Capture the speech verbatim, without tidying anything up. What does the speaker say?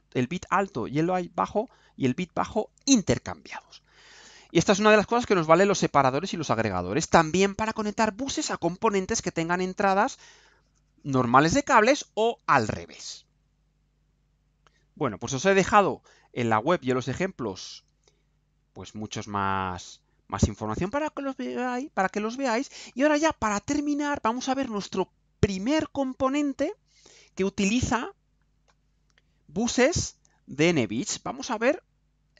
el bit alto y el byte bajo y el bit bajo intercambiados. Y esta es una de las cosas que nos valen los separadores y los agregadores. También para conectar buses a componentes que tengan entradas normales de cables o al revés. Bueno, pues os he dejado en la web y en los ejemplos pues muchos más, más información para que los veáis, para que los veáis. Y ahora ya para terminar vamos a ver nuestro primer componente que utiliza buses de N bits. Vamos a ver